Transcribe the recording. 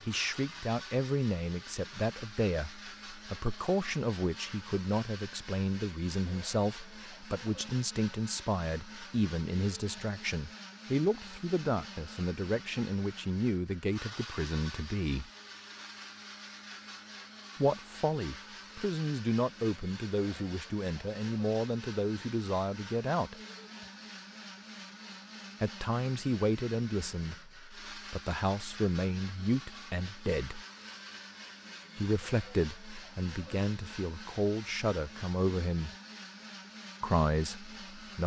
he shrieked out every name except that of Dea, a precaution of which he could not have explained the reason himself, but which instinct inspired even in his distraction. He looked through the darkness in the direction in which he knew the gate of the prison to be. What folly! Prisons do not open to those who wish to enter any more than to those who desire to get out. At times he waited and listened, but the house remained mute and dead. He reflected and began to feel a cold shudder come over him. Cries,